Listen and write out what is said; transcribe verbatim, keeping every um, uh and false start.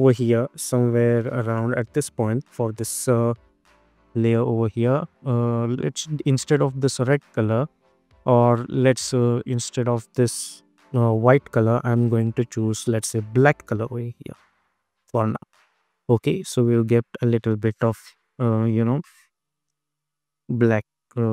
over here somewhere around at this point for this uh, layer over here. Uh, let's instead of this red color, or let's uh, instead of this uh, white color, I'm going to choose, let's say, black color over here for now. Okay, so we'll get a little bit of uh, you know black